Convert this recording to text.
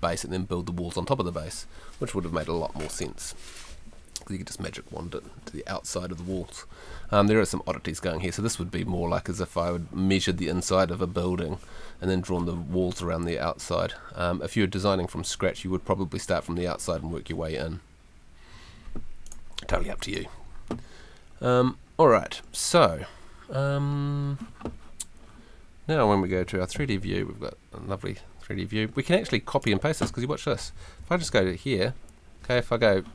base and then build the walls on top of the base, which would have made a lot more sense. You could just magic wand it to the outside of the walls. There are some oddities going here, so this would be more like as if I would measured the inside of a building and then drawn the walls around the outside. If you're designing from scratch, you would probably start from the outside and work your way in. Totally up to you. Alright, so now when we go to our 3D view, we've got a lovely 3D view. We can actually copy and paste this, because you watch this. If I just go to here, okay, if I go